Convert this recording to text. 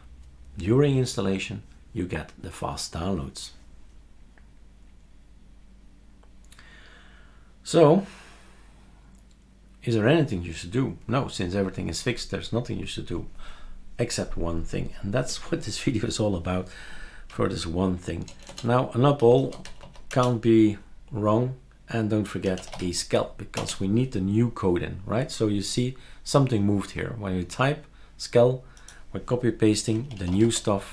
During installation, you get the fast downloads. So, is there anything you should do? No, since everything is fixed, there's nothing you should do except one thing. And that's what this video is all about, for this one thing. Now, not all can't be wrong. And don't forget a scalp, because we need the new code in, right? So you see something moved here. When we type scalp, we're copy pasting the new stuff